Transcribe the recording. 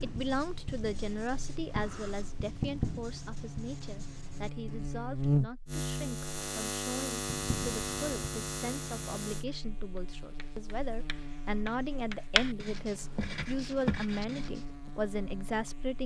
It belonged to the generosity as well as defiant force of his nature that he resolved not to shrink from showing to the full his sense of obligation to Bulstrode. His weather, and nodding at the end with his usual amenity, was an exasperating